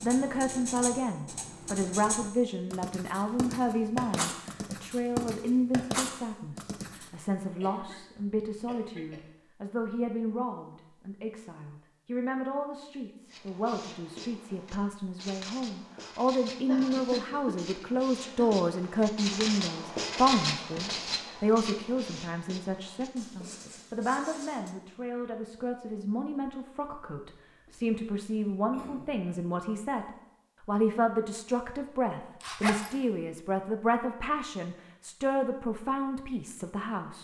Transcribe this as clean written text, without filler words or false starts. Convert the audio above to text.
Then the curtain fell again, but his rapid vision left in Alvin Hervey's mind a trail of invincible sadness, a sense of loss and bitter solitude, as though he had been robbed and exiled. He remembered all the streets, the well-to-do streets he had passed on his way home, all the innumerable houses with closed doors and curtained windows, foreigners were. They also killed sometimes in such circumstances. But the band of men who trailed at the skirts of his monumental frock-coat seemed to perceive wonderful things in what he said, while he felt the destructive breath, the mysterious breath, the breath of passion, stir the profound peace of the house.